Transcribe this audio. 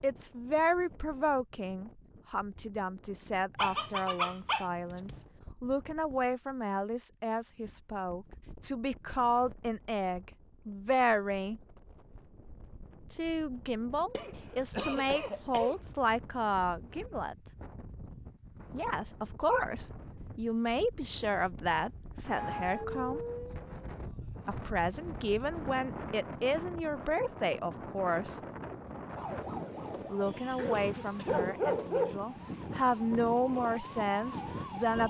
It's very provoking, Humpty Dumpty said after a long silence, looking away from Alice as he spoke, to be called an egg. Very. To gimble is to make holes like a gimlet. Yes, of course. You may be sure of that, said the hair comb. A present given when it isn't your birthday, of course. Looking away from her as usual, have no more sense than a